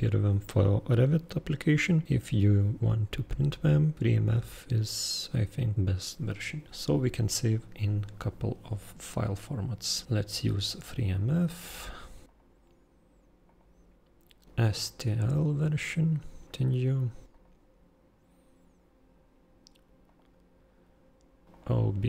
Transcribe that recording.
get them for Revit application. If you want to print them, BriMF is, I think, best version. So we can save in a couple of file formats. Let's use FreeMF, STL version, continue, OB